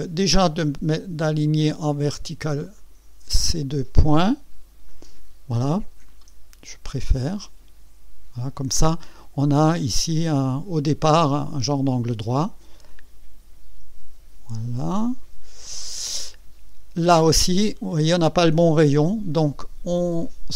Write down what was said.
Déjà d'aligner en vertical ces deux points. Voilà, je préfère. Voilà, comme ça, on a ici au départ un genre d'angle droit. Voilà. Là aussi, vous voyez, on n'a pas le bon rayon, donc on